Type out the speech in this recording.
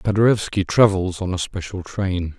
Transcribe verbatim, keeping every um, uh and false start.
Paderewski travels on a special train.